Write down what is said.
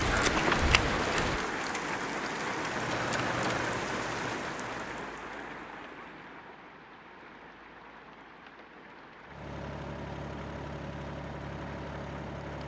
(no speech)